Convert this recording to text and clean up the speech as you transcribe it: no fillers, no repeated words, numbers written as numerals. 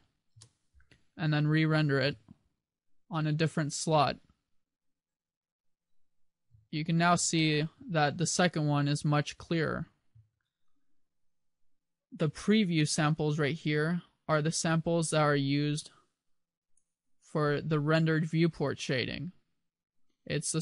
and then re-render it on a different slot, you can now see that the second one is much clearer. The preview samples right here are the samples that are used for the rendered viewport shading. It's the